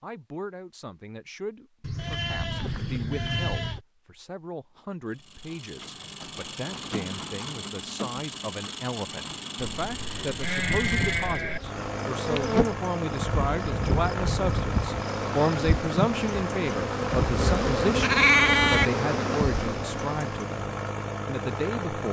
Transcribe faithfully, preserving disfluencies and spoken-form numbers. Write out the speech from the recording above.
I blurt out something that should, perhaps, be withheld for several hundred pages. But that damn thing was the size of an elephant. The fact that the supposed deposits were so uniformly described as gelatinous substance forms a presumption in favor of the supposition that they had the origin ascribed to them, and that the day before